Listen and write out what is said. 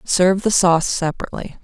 Serve the sauce separately.